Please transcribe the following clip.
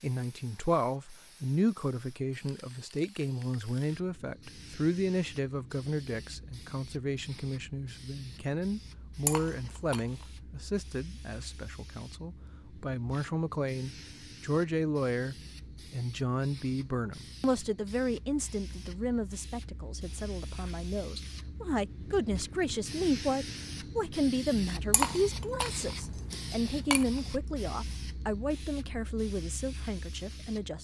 In 1912, a new codification of the state game laws went into effect through the initiative of Governor Dix, and Conservation Commissioners Van Kennen, Moore, and Fleming, assisted, as special counsel, by Marshall McLean, George A. Lawyer, and John B. Burnham. Almost at the very instant that the rim of the spectacles had settled upon my nose. My goodness gracious me, what can be the matter with these glasses? And taking them quickly off, I wiped them carefully with a silk handkerchief and adjusted